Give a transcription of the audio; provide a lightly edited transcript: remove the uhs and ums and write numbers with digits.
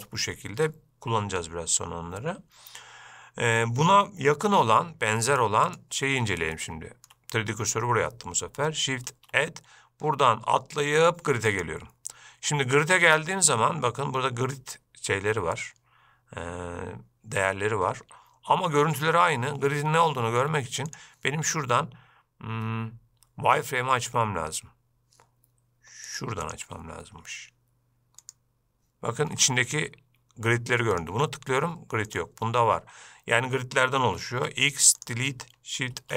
Bu şekilde kullanacağız biraz sonra onları. Buna yakın olan, benzer olan şeyi inceleyelim şimdi. 3D kursörü buraya attım bu sefer. Shift Add. Buradan atlayıp grid'e geliyorum. Şimdi grid'e geldiğim zaman bakın burada grid şeyleri var. Değerleri var. Ama görüntüleri aynı. Grid'in ne olduğunu görmek için benim şuradan wireframe'i açmam lazım. Şuradan açmam lazımmış. Bakın içindeki gridleri göründü. Buna tıklıyorum. Grid yok. Bunda var. Yani gridlerden oluşuyor. X, delete, shift,